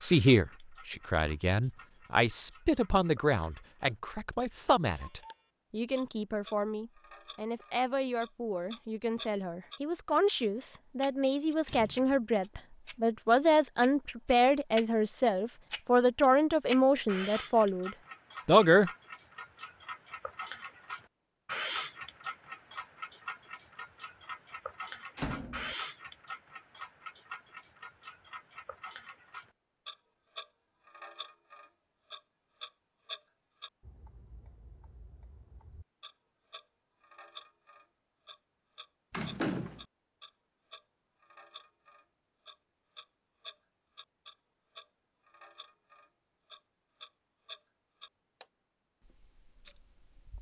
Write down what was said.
"See here," she cried again, "I spit upon the ground and crack my thumb at it." "You can keep her for me, and if ever you are poor you can sell her." He was conscious that Maisie was catching her breath, but was as unprepared as herself for the torrent of emotion that followed. "Dogger!"